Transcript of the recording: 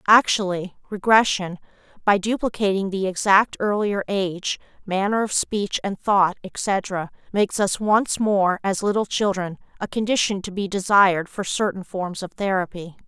Actually, regression, by duplicating the exact earlier age, manner of speech and thought, etc., makes us once more as little children, a condition to be desired for certain forms of therapy.